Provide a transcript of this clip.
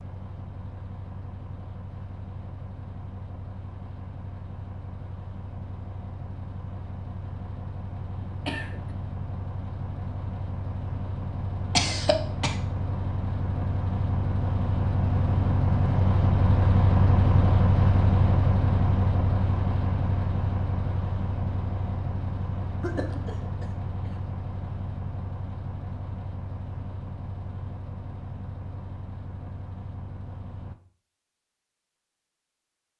(no speech)